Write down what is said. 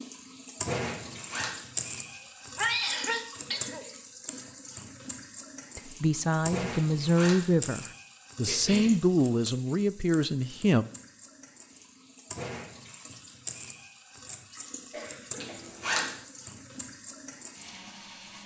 Beside the Missouri River, the same dualism reappears in him.